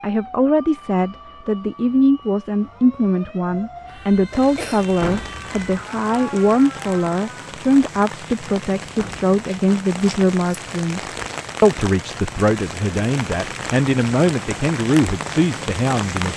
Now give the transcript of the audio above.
I have already said that the evening was an inclement one, and the tall traveler had the high, warm collar turned up to protect his throat against the bitter March wind. To reach the throat it had aimed at, and in a moment the kangaroo had seized the hound in a